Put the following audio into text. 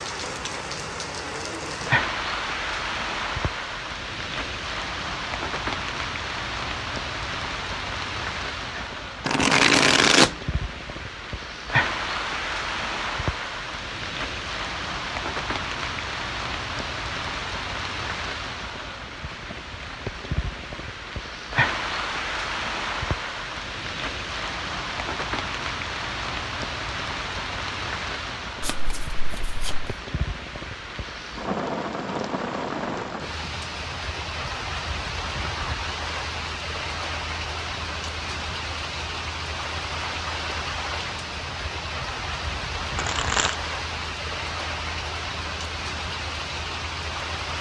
(no speech)